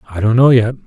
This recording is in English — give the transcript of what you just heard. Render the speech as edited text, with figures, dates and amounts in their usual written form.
I don't know yet.